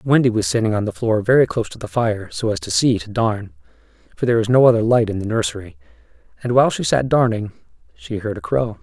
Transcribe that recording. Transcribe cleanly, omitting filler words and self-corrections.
Wendy was sitting on the floor very close to the fire so as to see to darn, for there was no other light in the nursery, and while she sat darning, she heard a crow.